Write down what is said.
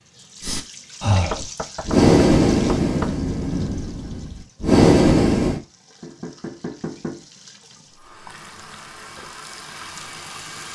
(no speech)